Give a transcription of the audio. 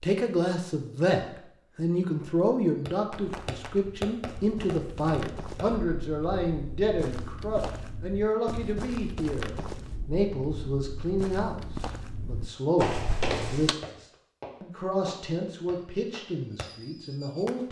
take a glass of that, and you can throw your doctor's prescription into the fire. Hundreds are lying dead and crushed, and you're lucky to be here. Naples was cleaning house, but slowly, listless. Cross tents were pitched in the streets, and the whole